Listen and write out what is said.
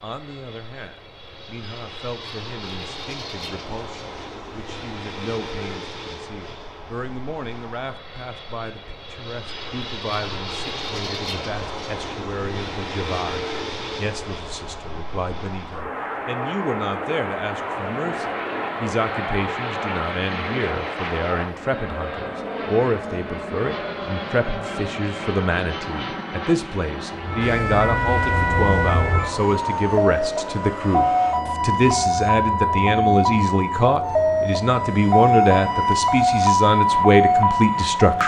On the other hand, Minha felt for him an instinctive repulsion, which she was at no pains to conceal. During the morning, the raft passed by the picturesque group of islands situated in the vast estuary of the Javard. "Yes, little sister," replied Benito, "and you were not there to ask for mercy. These occupations do not end here, for they are intrepid hunters, or, if they prefer it, intrepid fishers for the manatee. At this place, the Angara halted for 12 hours, so as to give a rest to the crew. To this is added that the animal is easily caught. It is not to be wondered at that the species is on its way to complete destruction.